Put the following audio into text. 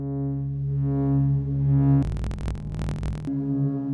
(no speech)